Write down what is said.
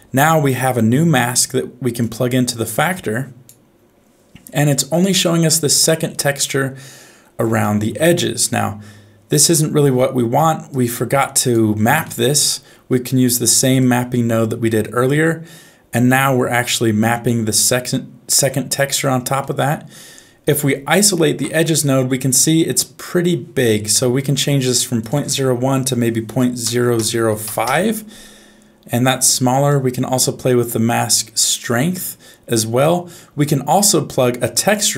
Now we have a new mask that we can plug into the factor, and it's only showing us the second texture around the edges. Now, this isn't really what we want. We forgot to map this. We can use the same mapping node that we did earlier, and now we're actually mapping the second texture on top of that. If we isolate the edges node, we can see it's pretty big, so we can change this from 0.01 to maybe 0.005, and that's smaller. We can also play with the mask strength as well. We can also plug a texture